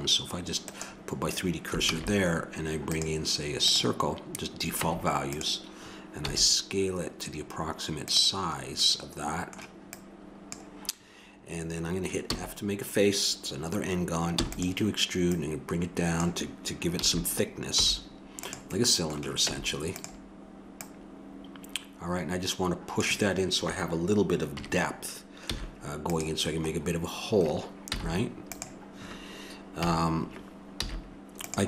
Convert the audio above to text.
So if I just put my 3D cursor there and I bring in, say, a circle, just default values, and I scale it to the approximate size of that, and then I'm going to hit F to make a face. It's another N-gon, E to extrude, and I'm going to bring it down to give it some thickness, like a cylinder essentially. Alright, and I just want to push that in so I have a little bit of depth going in, so I can make a bit of a hole, right? I